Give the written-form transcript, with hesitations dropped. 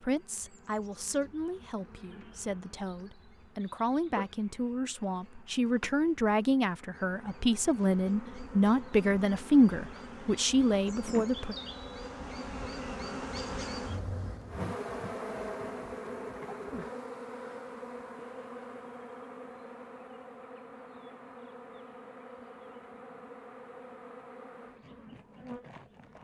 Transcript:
"Prince, I will certainly help you," said the toad, and crawling back into her swamp, she returned dragging after her a piece of linen not bigger than a finger, which she laid before the prince.